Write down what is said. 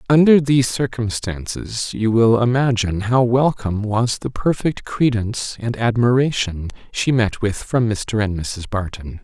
Under these circumstances, you will imagine how welcome was the perfect credence and admiration she met with from Mr. and Mrs. Barton.